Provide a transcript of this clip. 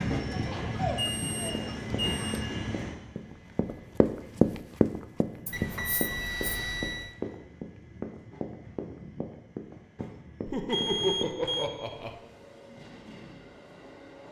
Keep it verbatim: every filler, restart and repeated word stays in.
(no speech)